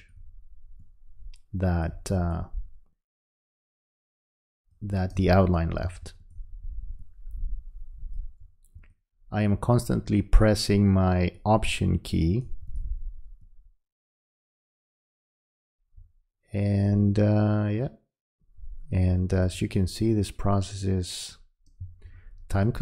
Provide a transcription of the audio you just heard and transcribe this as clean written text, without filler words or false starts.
that the outline left. I am constantly pressing my Option key, and yeah, and as you can see, this process is time consuming.